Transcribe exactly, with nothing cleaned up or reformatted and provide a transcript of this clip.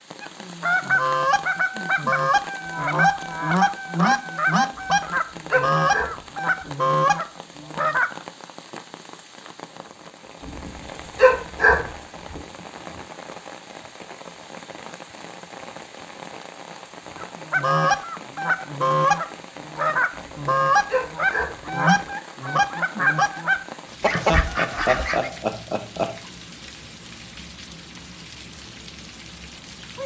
(no speech)